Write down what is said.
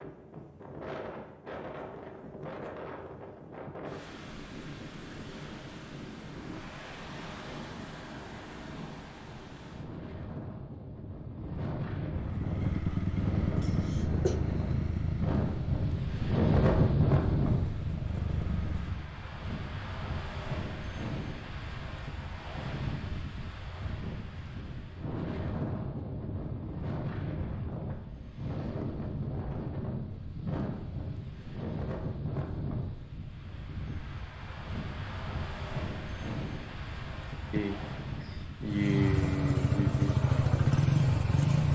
Et, et oui, oui, oui.